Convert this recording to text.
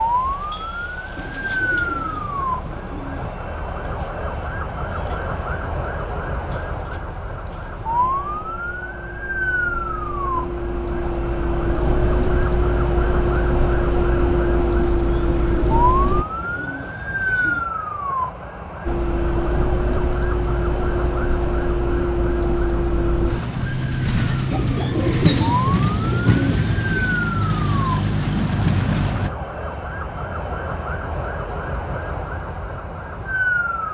(no speech)